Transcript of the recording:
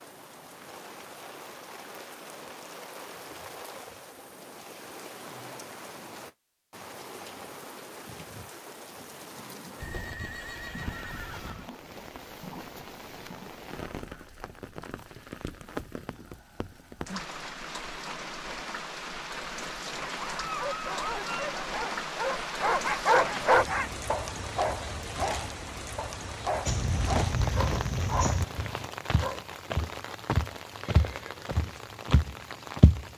(no speech)